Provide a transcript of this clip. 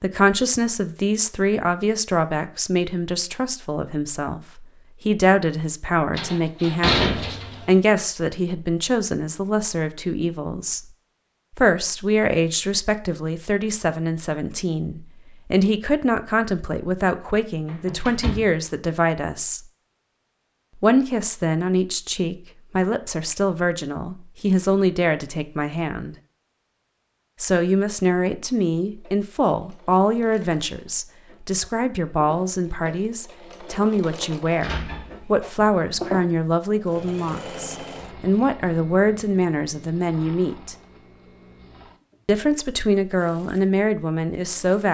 The consciousness of these three obvious drawbacks made him distrustful of himself. He doubted his power to make me happy, and guessed that he had been chosen as the lesser of two evils. First, we are aged respectively 37 and 17, and he could not contemplate without quaking the 20 years that divide us. One kiss, then, on each cheek. My lips are still virginal. He has only dared to take my hand. So you must narrate to me, in full, all your adventures. Describe your balls and parties. Tell me what you wear, what flowers crown your lovely golden locks, and what are the words and manners of the men you meet. The difference between a girl and a married woman is so vast